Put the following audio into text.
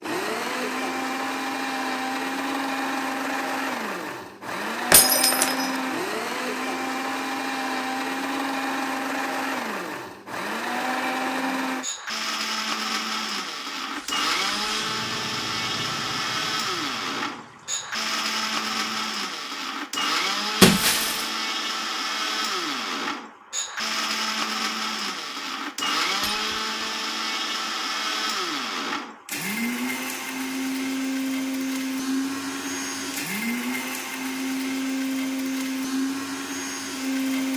(no speech)